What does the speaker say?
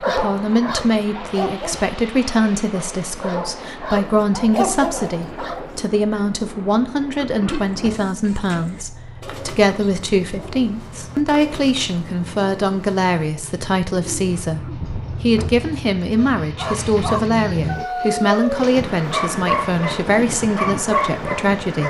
Parliament made the expected return to this discourse by granting a subsidy to the amount of £120,000, together with 2/15. When Diocletian conferred on Galerius the title of Caesar, he had given him in marriage his daughter Valeria, whose melancholy adventures might furnish a very singular subject for tragedy.